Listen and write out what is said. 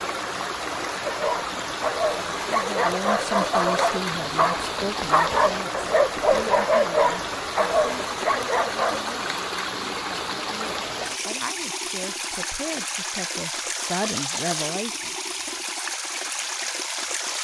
Sometimes he had not spoken but I was scarce prepared for such a sudden revelation.